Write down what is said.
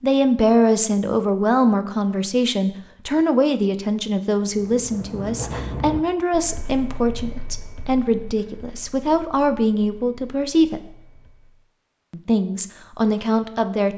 They embarrass and overwhelm our conversation, turn away the attention of those who listen to us, and render us importunate and ridiculous without our being able to perceive it. Things, on account of their